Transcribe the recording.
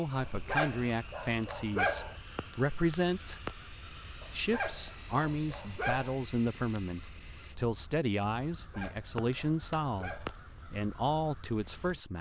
Hypochondriac fancies represent ships, armies, battles in the firmament, till steady eyes the exhalation solve, and all to its first match.